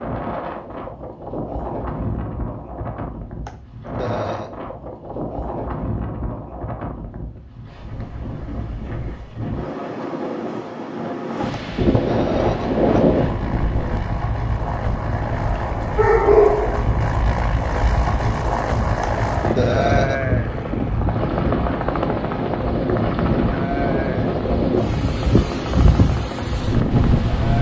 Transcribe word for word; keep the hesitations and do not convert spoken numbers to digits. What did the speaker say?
(no speech)